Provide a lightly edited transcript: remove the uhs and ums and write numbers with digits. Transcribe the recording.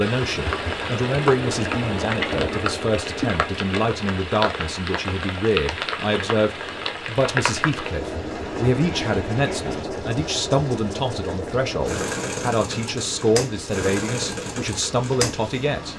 emotion, and remembering Mrs. Dean's anecdote of his first attempt at enlightening the darkness in which he had been reared, I observed, "But, Mrs. Heathcliff, we have each had a commencement, and each stumbled and tottered on the threshold. Had our teachers scorned instead of aiding us, we should stumble and totter yet."